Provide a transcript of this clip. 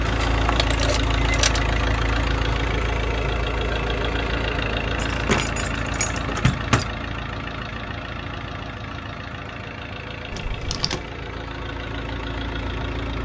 (no speech)